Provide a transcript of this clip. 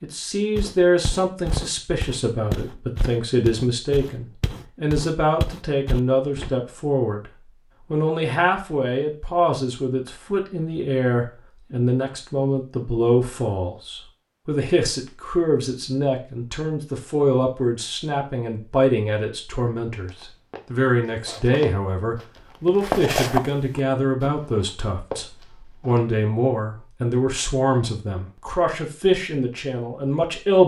It sees there is something suspicious about it, but thinks it is mistaken, and is about to take another step forward. When only halfway, it pauses with its foot in the air, and the next moment the blow falls. With a hiss, it curves its neck and turns the foil upwards, snapping and biting at its tormentors. The very next day, however, little fish had begun to gather about those tufts. One day more, and there were swarms of them. Crush of fish in the channel, and much ill